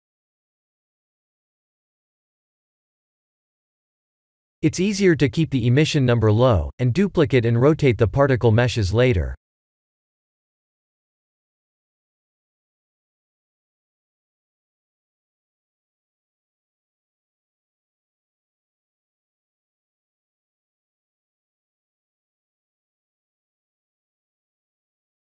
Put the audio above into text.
It's easier to keep the emission number low, and duplicate and rotate the particle meshes later.